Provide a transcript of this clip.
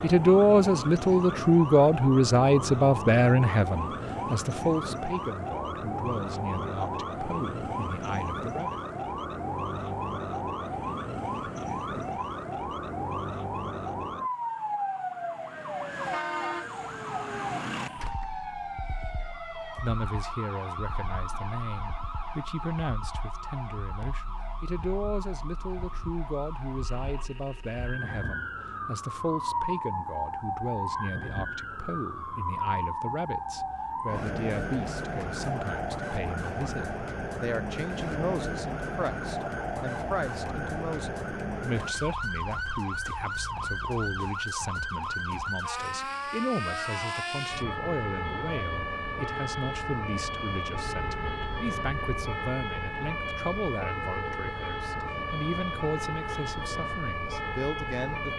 It adores as little the true God who resides above there in heaven as the false pagan god who dwells near the Arctic Pole in the Isle of the Rabbit. None of his hearers recognized the name, which he pronounced with tender emotion. It adores as little the true God who resides above there in heaven as the false pagan god who dwells near the Arctic Pole in the Isle of the Rabbits, where the dear beast goes sometimes to pay him a visit. They are changing Moses into Christ, and Christ into Moses. Most certainly that proves the absence of all religious sentiment in these monsters. Enormous as is the quantity of oil in the whale, it has not the least religious sentiment. These banquets of vermin at length trouble their involuntary host, and even cause him excessive sufferings. Build again the